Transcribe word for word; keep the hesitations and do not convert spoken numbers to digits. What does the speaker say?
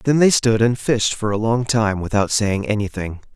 Then they stood and fished for a long time without saying anything.